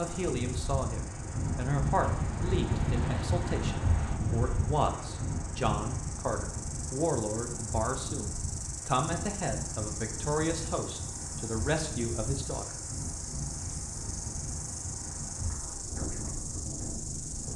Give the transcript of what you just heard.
of Helium saw him, and her heart leaped in exultation, for it was John Carter, warlord Barsoom, come at the head of a victorious host to the rescue of his daughter.